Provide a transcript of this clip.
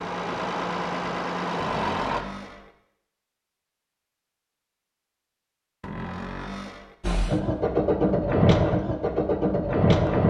(no speech)